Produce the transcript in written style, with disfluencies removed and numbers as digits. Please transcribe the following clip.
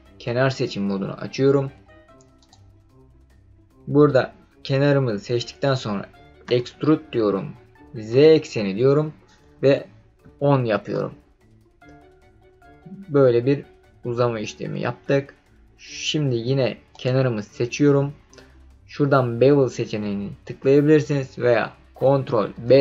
kenar seçim modunu açıyorum. Burada kenarımızı seçtikten sonra extrude diyorum. Z ekseni diyorum ve 10 yapıyorum. Böyle bir uzama işlemi yaptık. Şimdi yine kenarımızı seçiyorum. Şuradan bevel seçeneğini tıklayabilirsiniz veya Ctrl B